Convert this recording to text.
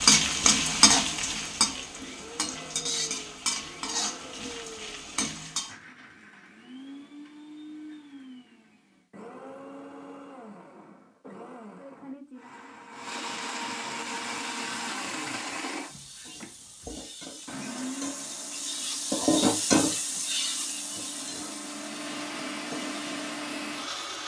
(no speech)